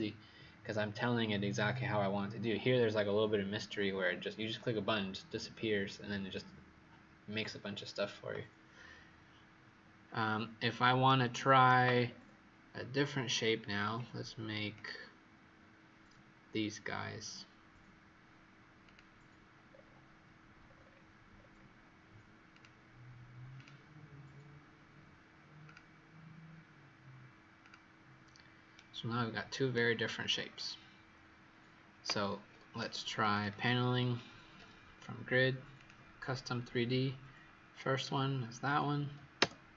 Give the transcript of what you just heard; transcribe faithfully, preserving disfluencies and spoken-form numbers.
because I'm telling it exactly how I want it to do. Here there's like a little bit of mystery where it just you just click a button, it just disappears, and then it just makes a bunch of stuff for you. Um, if I want to try a different shape now, let's make these guys. So now we've got two very different shapes. So let's try paneling from grid, custom three D. First one is that one.